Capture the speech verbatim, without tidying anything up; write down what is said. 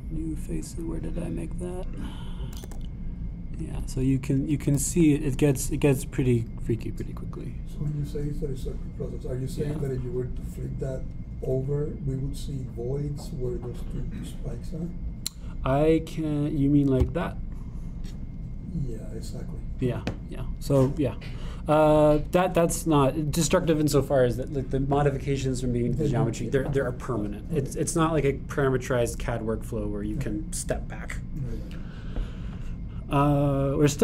New faces, where did I make that? Yeah, so you can you can see it, it gets it gets pretty freaky pretty quickly. So when you say that it's circuit process, are you saying yeah. that if you were to flip that over, we would see voids where those two spikes are? I can, you mean like that? Yeah, exactly. Yeah, yeah. So yeah, uh, that that's not destructive insofar as that, like the modifications from being the geometry, they're they are permanent. Right. It's it's not like a parameterized C A D workflow where you right. can step back. Right. Uh, we're still